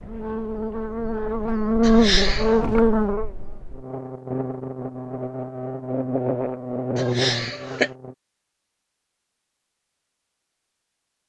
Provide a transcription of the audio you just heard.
(no speech)